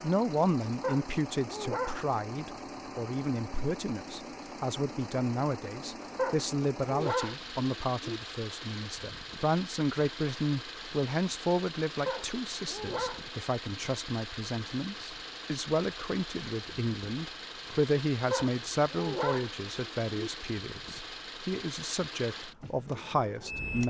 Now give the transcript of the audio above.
No one then imputed to pride or even impertinence, as would be done nowadays, this liberality on the part of the First Minister. France and Great Britain will henceforward live like two sisters, if I can trust my presentiments. He is well acquainted with England, whither he has made several voyages at various periods. He is a subject of the highest